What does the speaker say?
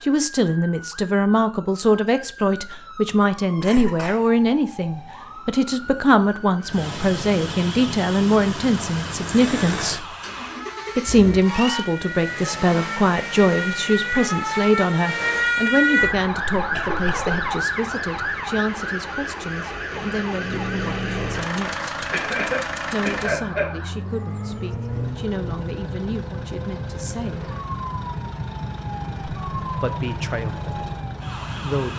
She was still in the midst of a remarkable sort of exploit, which might end anywhere or in anything, but it had become at once more prosaic in detail and more intense in its significance. It seemed impossible to break the spell of quiet joy which his presence laid on her, and when he began to talk of the place they had just visited, she answered his questions and then waited for what he should say next. No, decidedly she could not speak. She no longer even knew what she had meant to say. But be triumphant, though